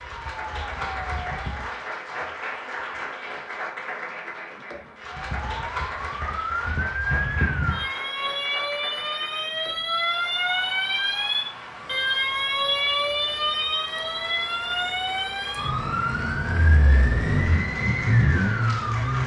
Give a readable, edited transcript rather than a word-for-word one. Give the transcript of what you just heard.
(no speech)